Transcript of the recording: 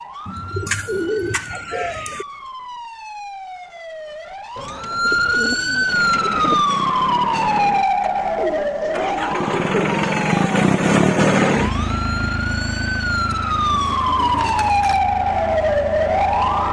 (no speech)